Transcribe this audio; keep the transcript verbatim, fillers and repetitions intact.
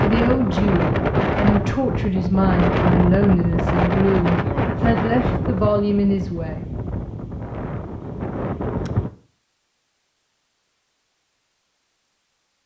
The old Jew, who had tortured his mind by loneliness and gloom, had left the volume in his way.